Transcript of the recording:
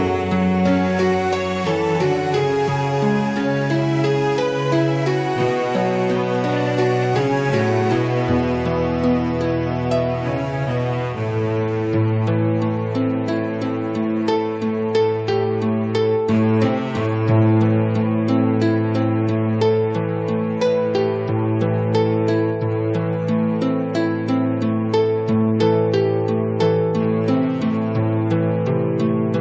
(no speech)